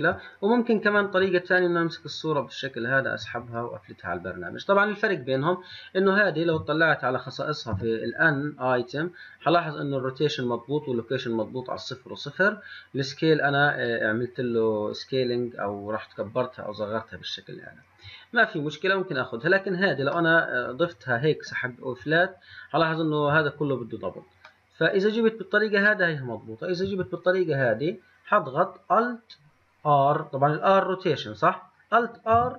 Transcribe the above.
وممكن كمان طريقة ثانية إنه أمسك الصورة بالشكل هذا أسحبها وأفلتها على البرنامج. طبعا الفرق بينهم إنه هذه لو طلعت على خصائصها في الان ايتم هلاحظ إنه الروتيشن مضبوط واللوكيشن مضبوط على 0 و0. السكيل أنا عملت له سكيلينج أو رحت كبرتها أو صغرتها بالشكل هذا، ما في مشكلة ممكن أخذها. لكن هذه لو أنا ضفتها هيك سحب أو فلات هلاحظ إنه هذا كله بده ضبط. فإذا جبت بالطريقة هذا هي مضبوطة، إذا جبت بالطريقة هذه هضغط Alt R، طبعا الآر روتيشن صح، Alt R